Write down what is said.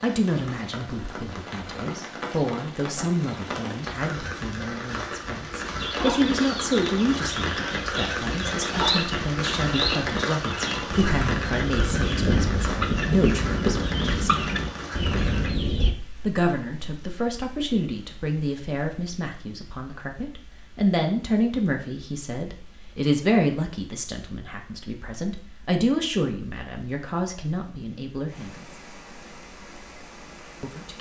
I do not imagine Booth could be beggars; for, though some love of gain had before many been expressed, yet he was not so egregiously indifferent to that prize as contented by the shabby public Robinson, who had had Carnacien to his bosom, and no tramps with him to stare. The Governor took the first opportunity to bring the affair of Miss Matthews upon the carpet, and then, turning to Murphy, he said, "It is very lucky this gentleman happens to be present. I do assure you, madam, your cause cannot be in abler hands."